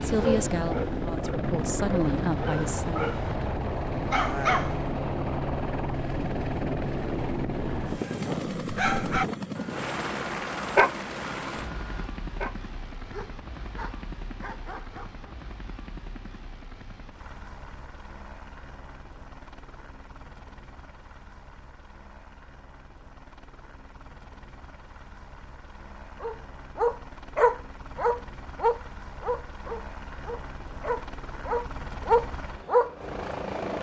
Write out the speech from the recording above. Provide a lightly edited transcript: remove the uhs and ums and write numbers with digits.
Sylvia's galloping paws were pulled suddenly up by his side.